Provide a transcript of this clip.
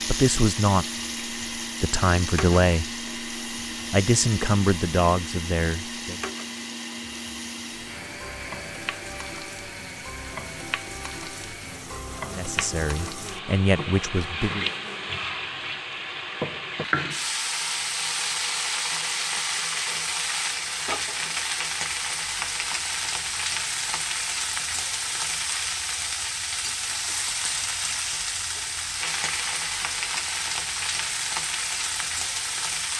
But this was not the time for delay. I disencumbered the dogs of their... necessary, and yet which was bigger.